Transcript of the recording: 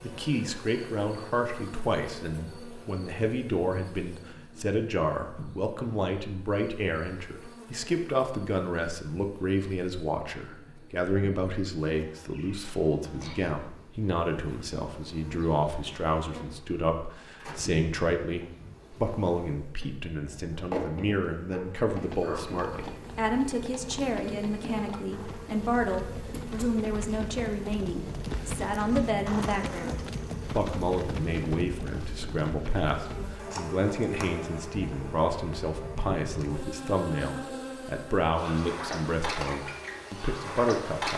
The key scraped round harshly twice, and when the heavy door had been set ajar, welcome light and bright air entered. He skipped off the gun rest and looked gravely at his watcher, gathering about his legs the loose folds of his gown. He nodded to himself as he drew off his trousers and stood up, saying tritely. Buck Mulligan peeped an instant under the mirror and then covered the bowl smartly. Adam took his chair again mechanically, and Bartle, for whom there was no chair remaining, sat on the bed in the background. Buck Mulligan made way for him to scramble past, and glancing at Haines and Stephen, crossed himself piously with his thumbnail at brow and lips and breastbone. He picked a buttercup